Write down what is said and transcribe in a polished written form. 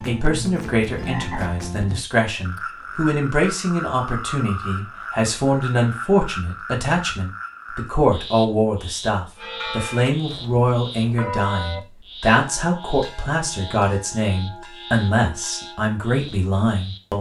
A person of greater enterprise than discretion, who in embracing an opportunity has formed an unfortunate attachment. The court all wore the stuff, the flame of royal anger dying. That's how court plaster got its name, unless I'm greatly lying.